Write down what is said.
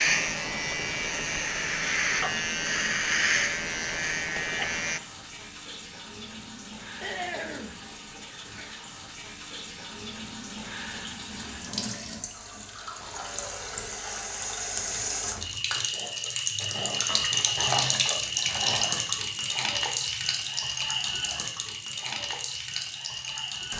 (no speech)